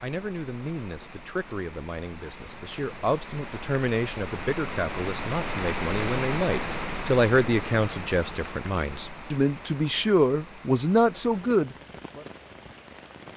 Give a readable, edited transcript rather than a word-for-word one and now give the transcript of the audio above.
I never knew the meanness, the trickery of the mining business, the sheer obstinate determination of the bigger capitalists not to make money when they might, till I heard the accounts of Jeff's different mines. To be sure, was not so good.